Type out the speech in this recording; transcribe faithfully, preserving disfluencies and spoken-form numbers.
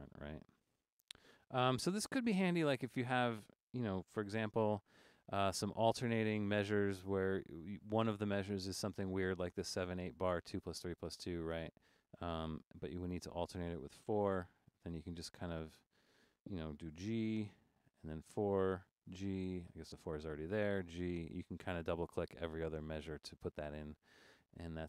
right? Um, so this could be handy, like if you have, you know, for example, uh, some alternating measures where one of the measures is something weird like the seven eight bar, two plus three plus two, right? Um, but you would need to alternate it with four. Then you can just kind of, you know, do G and then four, G. I guess the four is already there. G. You can kind of double click every other measure to put that in, and that's